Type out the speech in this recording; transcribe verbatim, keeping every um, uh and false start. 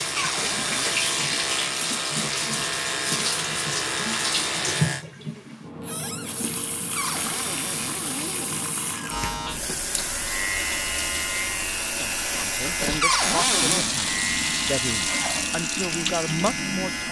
That is, until we've got much more time.